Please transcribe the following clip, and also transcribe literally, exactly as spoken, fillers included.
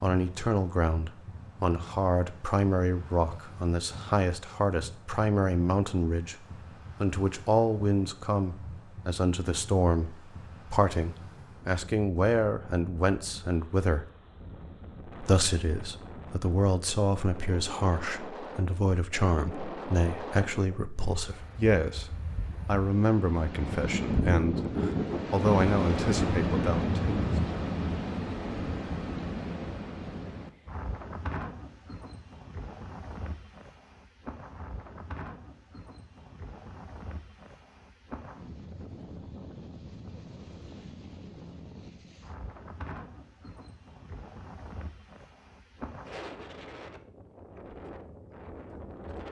on an eternal ground, on hard primary rock, on this highest, hardest primary mountain ridge, unto which all winds come, as unto the storm, parting, asking where and whence and whither. Thus it is that the world so often appears harsh and devoid of charm, nay, actually repulsive. Yes, I remember my confession, and although I now anticipate what thou intendest.